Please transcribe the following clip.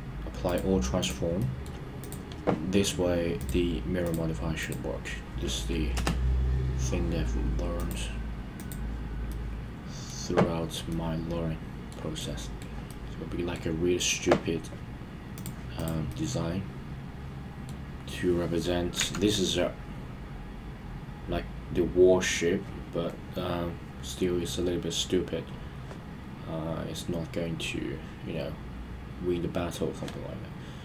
apply all transform. This way the mirror modifier should work. This is the thing that I've learned throughout my learning process. So it'll be like a really stupid design to represent. This is like the warship, but still it's a little bit stupid. It's not going to, you know, win the battle or something like that.